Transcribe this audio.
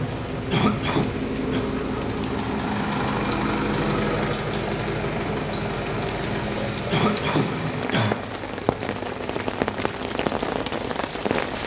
(no speech)